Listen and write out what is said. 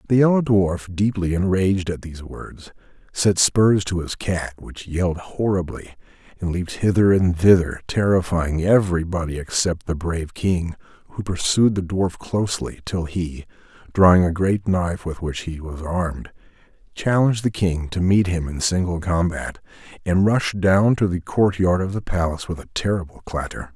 The yellow dwarf, deeply enraged at these words, set spurs to his cat, which yelled horribly, and leaped hither and thither, terrifying everybody except the brave king, who pursued the dwarf closely till he, drawing a great knife with which he was armed, challenged the king to meet him in single combat, and rushed down to the courtyard of the palace with a terrible clatter.